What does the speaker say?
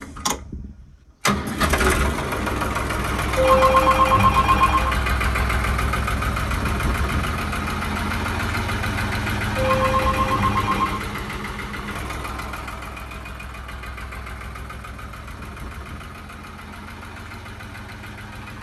(no speech)